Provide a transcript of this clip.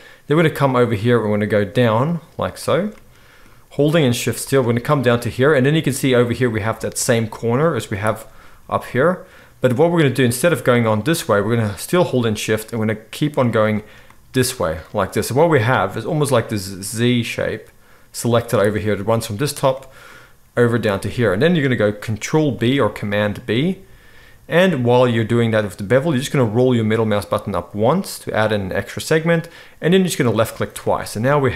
Then we're going to come over here, we're going to go down like so. Holding and shift still, we're going to come down to here, and then you can see over here we have that same corner as we have up here. But what we're going to do, instead of going on this way, we're going to still hold and shift, and we're going to keep on going this way, like this. And what we have is almost like this Z shape selected over here. It runs from this top over down to here. And then you're going to go Control B or Command B. And while you're doing that with the bevel, you're just going to roll your middle mouse button up once to add in an extra segment. And then you're just going to left click twice. And now we